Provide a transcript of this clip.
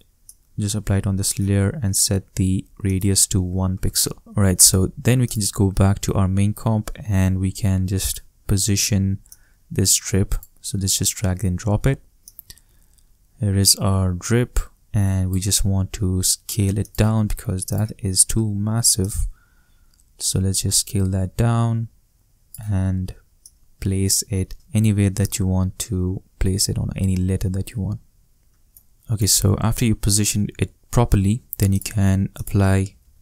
just apply it on this layer and set the radius to 1 pixel. Alright, so then we can just go back to our main comp and we can just position this drip. So let's just drag and drop it. Here is our drip, and we just want to scale it down because that is too massive. So let's just scale that down and place it anywhere that you want to place it, on any letter that you want. Okay, so after you position it properly, then you can apply